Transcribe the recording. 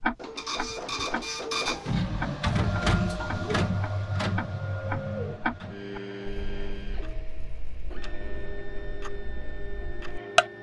(no speech)